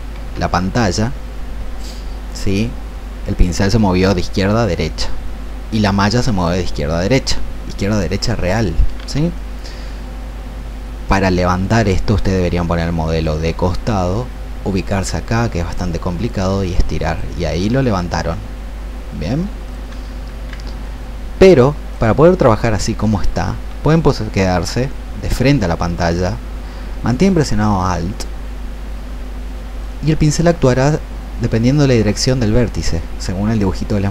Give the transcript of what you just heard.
la pantalla, ¿sí? El pincel se movió de izquierda a derecha y la malla se mueve de izquierda a derecha real, ¿sí? Para levantar esto ustedes deberían poner el modelo de costado, ubicarse acá, que es bastante complicado, y estirar, y ahí lo levantaron. Bien, pero para poder trabajar así como está, pueden quedarse de frente a la pantalla, mantienen presionado Alt y el pincel actuará dependiendo de la dirección del vértice, según el dibujito de la